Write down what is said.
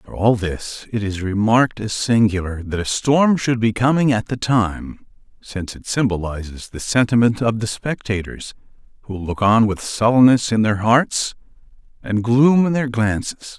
For all this, it is remarked as singular that a storm should be coming at the time, since it symbolizes the sentiment of the spectators, who look on with sullenness in their hearts and gloom in their glances.